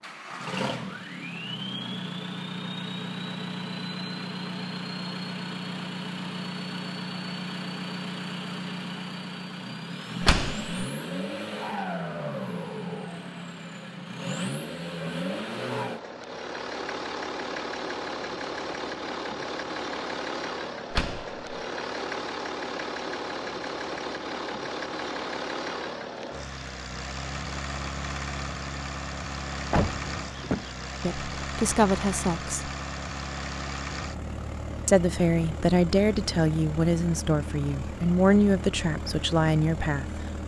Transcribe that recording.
Discovered her socks, said the fairy, that I dared to tell you what is in store for you, and warn you of the traps which lie in your path.